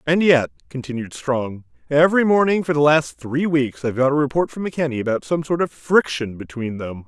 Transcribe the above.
And yet, continued Strong, every morning for the last 3 weeks I've got a report from McKenny about some sort of friction between them.